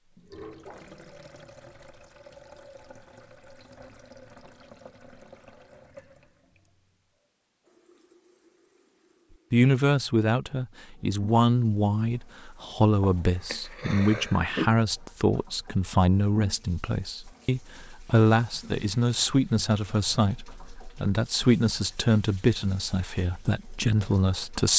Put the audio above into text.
The universe without her is one wide, hollow abyss in which my harassed thoughts can find no resting place. Alas, there is no sweetness out of her sight, and that sweetness has turned to bitterness, I fear, that gentleness to